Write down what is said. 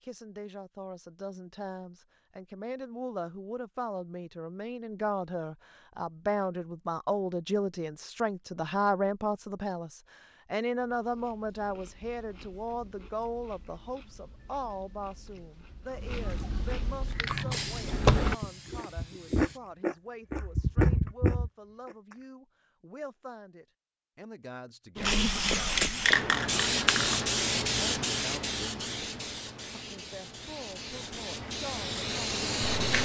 kissing Dejah Thoris a dozen times, and commanded Woola, who would have followed me, to remain and guard her, I bounded with my old agility and strength to the high ramparts of the palace, and in another moment I was headed toward the goal of the hopes of all Barsoom. There must be some way Khan Carter, who has fought his way through a strange world for love of you, will find it. And the gods together what was their full purport dawned upon me.